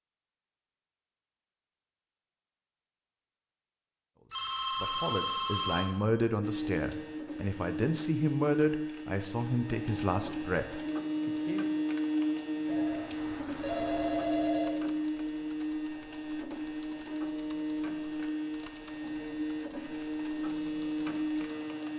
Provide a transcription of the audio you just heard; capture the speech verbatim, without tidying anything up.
But Hobbits is lying murdered on the stair, and if I didn't see him murdered, I saw him take his last breath.